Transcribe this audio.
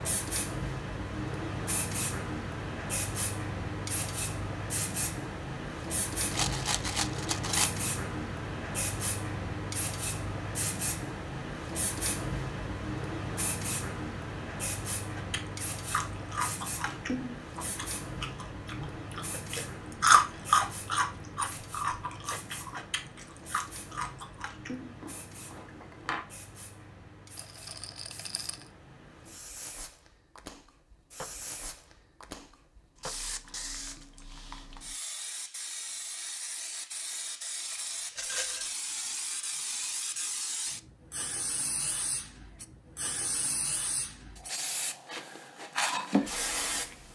(no speech)